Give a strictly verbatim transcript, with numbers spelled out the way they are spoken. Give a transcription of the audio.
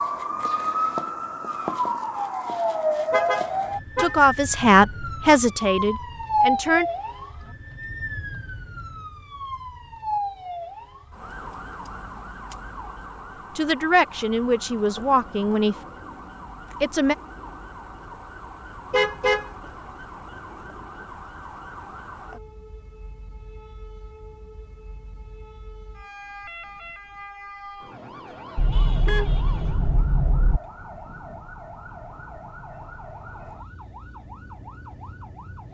took off his hat, hesitated, and turned. To the direction in which he was walking when he. It's a.